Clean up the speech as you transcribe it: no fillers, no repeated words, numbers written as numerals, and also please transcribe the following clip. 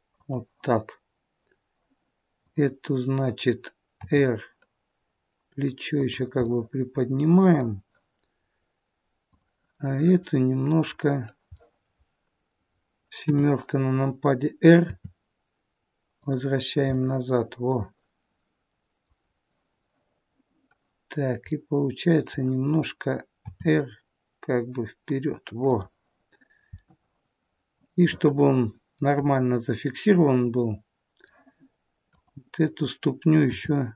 Вот так. Эту, значит, R. Плечо еще как бы приподнимаем. А эту немножко семерка на нампаде R. Возвращаем назад. Во. Так, и получается немножко R как бы вперед. Во. И чтобы он нормально зафиксирован был, вот эту ступню еще